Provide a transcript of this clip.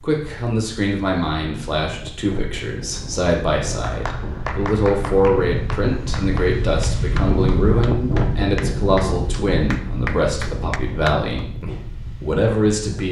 Quick on the screen of my mind flashed two pictures, side by side. The little 4-rate print in the great dust of a crumbling ruin, and its colossal twin on the breast of the poppied valley. Whatever is to be